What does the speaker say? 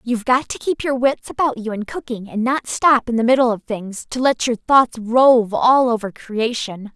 You've got to keep your wits about you in cooking and not stop in the middle of things to let your thoughts rove all over creation.